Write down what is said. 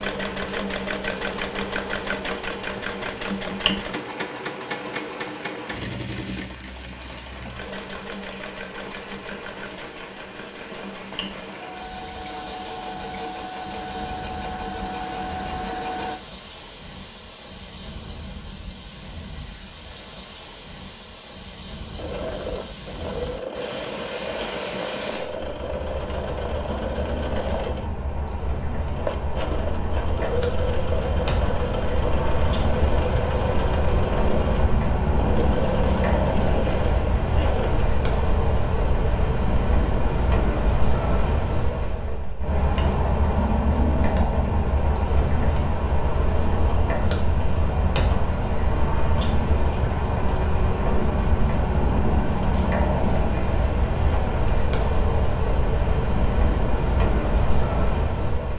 (no speech)